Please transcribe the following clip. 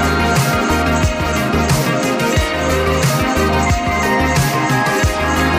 (no speech)